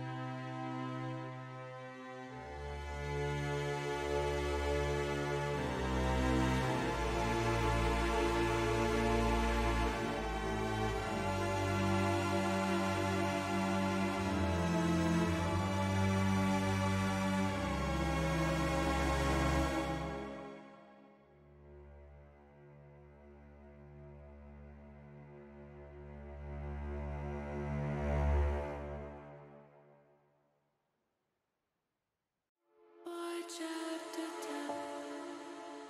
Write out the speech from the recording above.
Chapter 10.